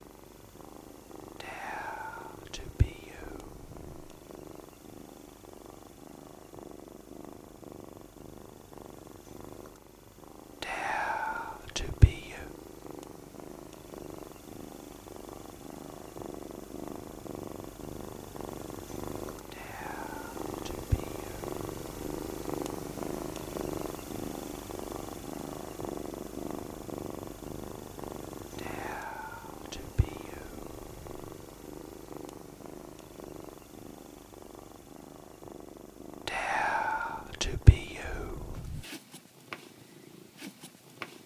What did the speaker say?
Dare to be you. Dare to be you. To be you.